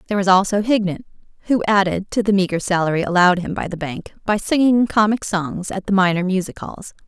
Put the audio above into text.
There was also Hignett, who added to the meager salary allowed him by the bank by singing comic songs at the minor music halls.